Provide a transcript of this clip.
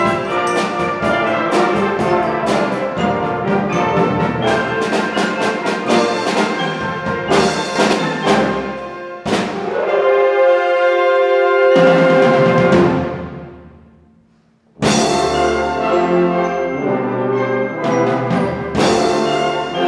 (no speech)